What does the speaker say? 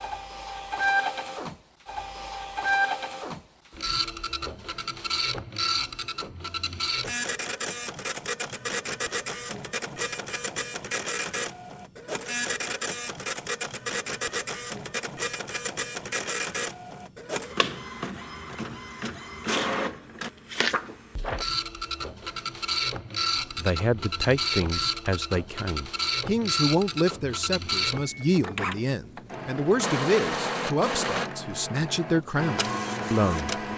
They had to take things as they came. Kings who won't lift their scepters must yield in the end. And the worst of it is, to upstarts who snatch at their crown. No,